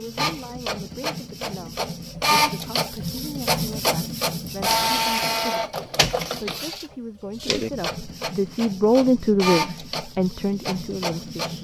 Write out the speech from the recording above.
He was then lying on the brink of the canal, with the top proceeding up to his back, so just as he was going to pick it up, the sea rolled into the river and turned into a little fish.